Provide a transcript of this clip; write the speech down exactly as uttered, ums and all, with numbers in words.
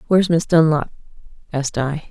"Where's Miss Dunlop?" asked I.